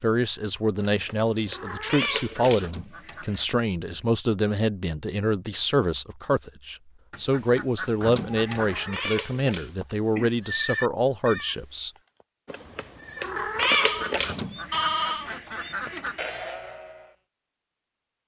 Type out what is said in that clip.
Various as were the nationalities of the troops who followed him, constrained as most of them had been to enter the service of Carthage, so great was their love and admiration for their commander that they were ready to suffer all hardships.